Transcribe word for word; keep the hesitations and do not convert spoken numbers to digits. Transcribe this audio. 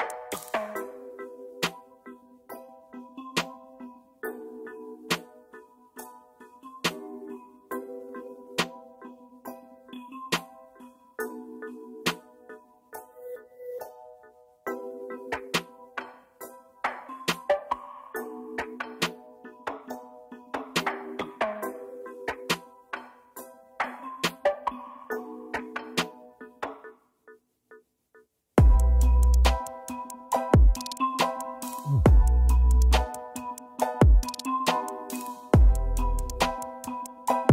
(no speech)